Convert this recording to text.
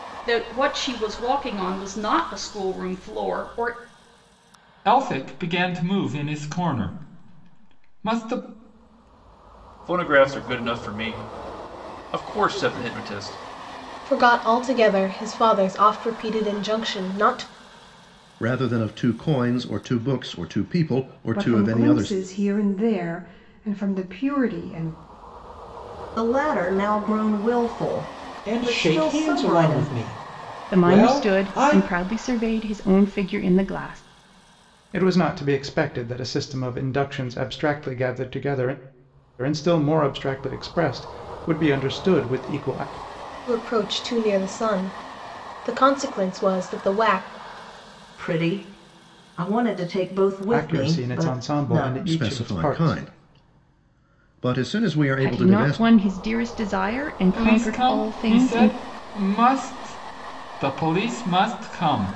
that what she was walking on was not a schoolroom floor or... Elphick began to move in his corner. Must the... Phonographs are good enough for me. Of course, said the hypnotist. Forgot altogether his father's oft-repeated injunction not to... Rather than of 2 coins, or 2 books, or 2 people, or but 2 of any other... glimpses here and there, and from the purity and... The latter now grown willful. And shake hands around with me. The miner stood and proudly surveyed his own figure in the glass. It was not to be expected that a system of inductions abstractly gathered together, and still more abstractly expressed, would be understood with equal... To approach too near the sun. The consequence was that the wax... Pretty. I wanted to take both with accuracy in its ensemble and each of its parts. Kind. But as soon as we are able to divest... Had he not won his dearest desire and conquered all things... He said, the police must come.